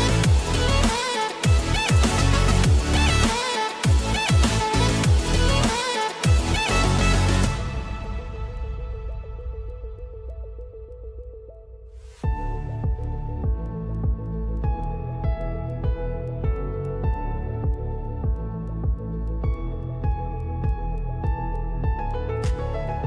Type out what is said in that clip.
(no speech)